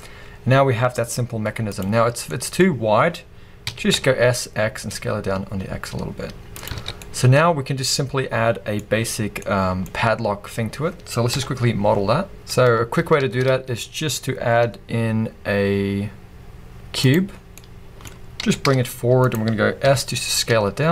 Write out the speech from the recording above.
Now we have that simple mechanism. Now it's too wide. Just go S, X, and scale it down on the X a little bit. So now we can just simply add a basic padlock thing to it. So let's just quickly model that. So a quick way to do that is just to add in a cube. Just bring it forward, and we're going to go S just to scale it down.